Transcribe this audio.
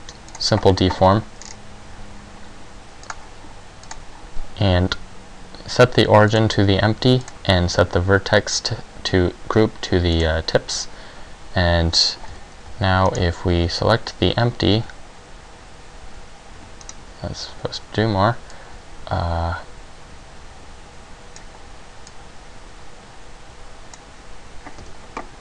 simple deform, and set the origin to the empty and set the vertex to group to the tips. And now if we select the empty, that's supposed to do more.